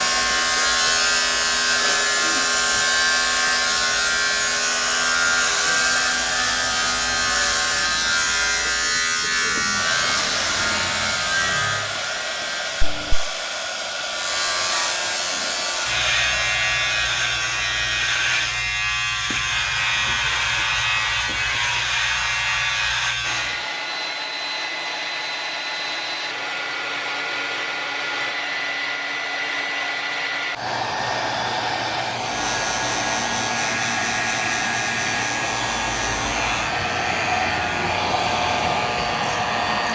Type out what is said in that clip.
(no speech)